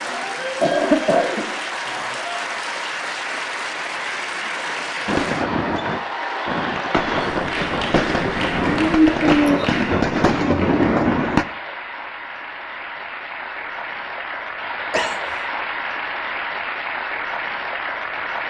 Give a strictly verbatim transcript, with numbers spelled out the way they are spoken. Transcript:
(no speech)